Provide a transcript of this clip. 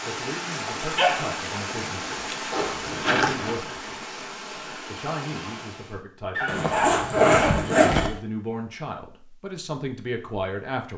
The Chinese is the perfect type of the newborn child, but is something to be acquired afterwards.